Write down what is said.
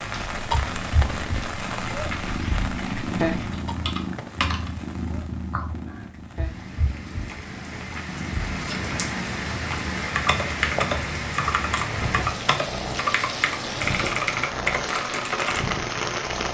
Okay. Okay.